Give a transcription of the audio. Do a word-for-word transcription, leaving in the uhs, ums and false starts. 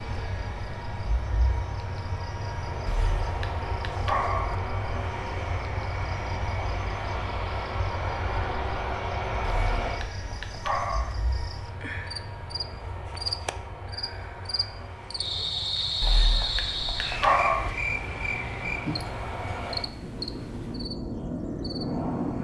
(no speech)